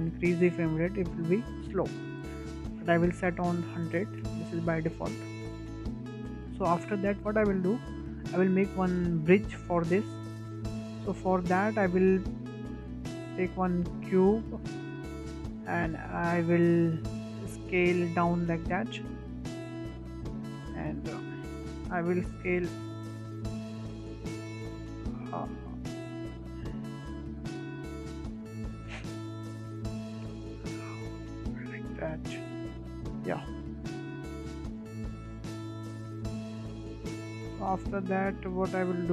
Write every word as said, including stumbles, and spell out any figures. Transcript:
increase the frame rate, it will be slow, but I will set on one hundred. This is by default. So after that, what I will do, I will make one bridge for this. So for that I will take one cube and I will scale down like that, and uh, I will scale uh, like that, yeah. After that, what I will do,